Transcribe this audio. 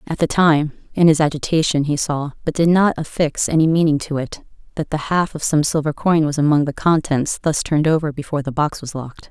At the time, in his agitation he saw, but did not affix any meaning to it, that the half of some silver coin was among the contents thus turned over before the box was locked.